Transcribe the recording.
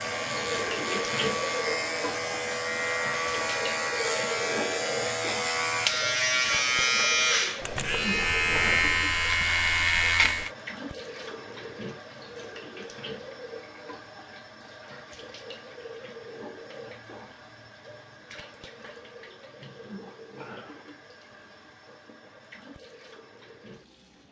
(no speech)